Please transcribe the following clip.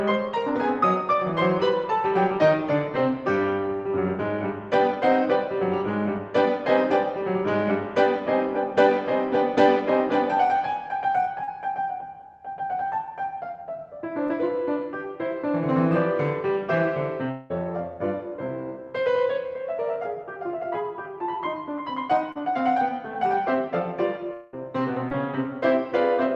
(no speech)